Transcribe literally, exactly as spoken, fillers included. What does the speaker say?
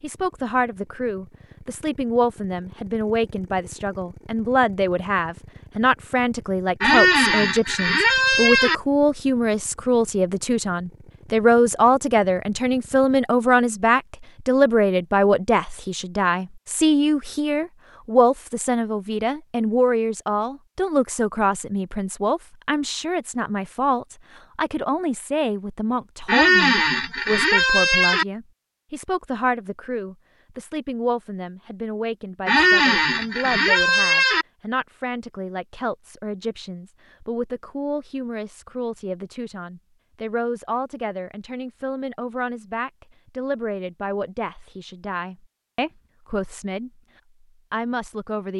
He spoke the heart of the crew. The sleeping wolf in them had been awakened by the struggle, and blood they would have, and not frantically like Celts or Egyptians, but with the cool, humorous cruelty of the Teuton. They rose all together, and turning Philemon over on his back, deliberated by what death he should die. "See you here, Wolf, the son of Ovida, and warriors all? Don't look so cross at me, Prince Wolf. I'm sure it's not my fault. I could only say what the monk told me," whispered poor Pelagia. He spoke the heart of the crew. The sleeping wolf in them had been awakened by the struggle, and blood they would have, and not frantically like Celts or Egyptians, but with the cool, humorous cruelty of the Teuton. They rose all together, and turning Philemon over on his back, deliberated by what death he should die. "Eh?" quoth Smid. "I must look over the